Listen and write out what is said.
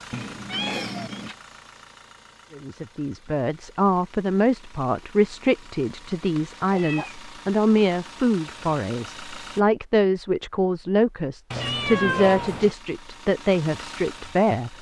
Of these birds are for the most part restricted to these islands and are mere food forays, like those which cause locusts to desert a district that they have stripped bare